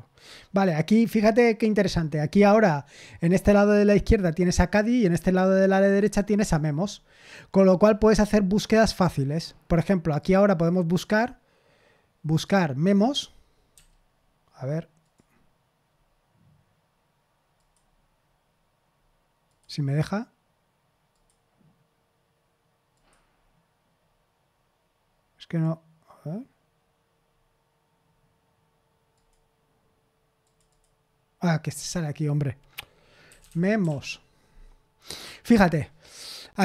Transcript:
Vale, aquí fíjate qué interesante. Aquí ahora, en este lado de la izquierda tienes a Kadi y en este lado de la derecha tienes a Memos. Con lo cual puedes hacer búsquedas fáciles. Por ejemplo, aquí ahora podemos buscar Memos. A ver si me deja. Es que no. A ver. Ah, que sale aquí, hombre. Memos. Fíjate.